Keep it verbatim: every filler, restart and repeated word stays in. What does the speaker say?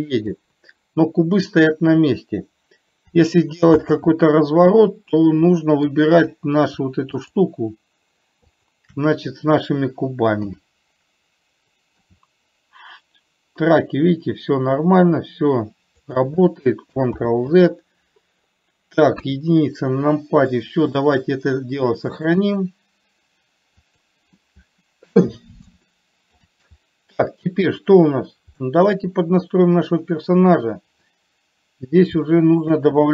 едет. Но кубы стоят на месте. Если делать какой-то разворот, то нужно выбирать нашу вот эту штуку, значит, с нашими кубами. В траке, видите, все нормально, все работает. контрол зет. Так, единица на нампаде. Все, давайте это дело сохраним. Так, теперь что у нас? Ну, давайте поднастроим нашего персонажа. Здесь уже нужно добавлять